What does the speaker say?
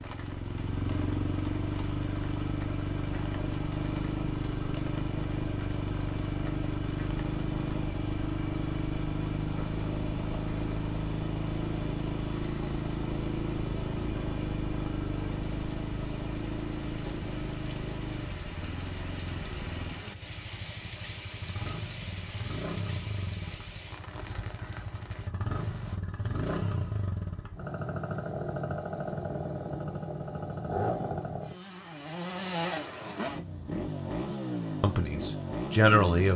Companies, generally